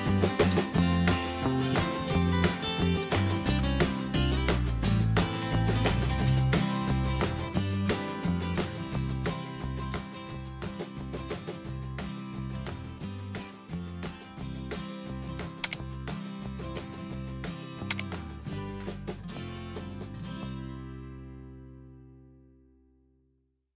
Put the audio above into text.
(no speech)